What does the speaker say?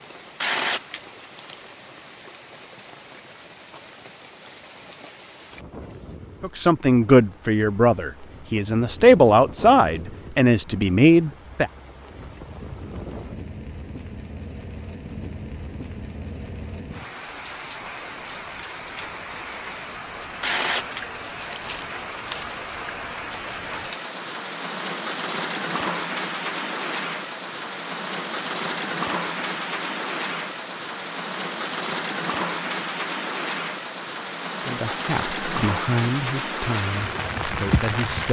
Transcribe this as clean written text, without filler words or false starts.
Cook something good for your brother. He is in the stable outside, and is to be made fat. And a hat behind his time, so that he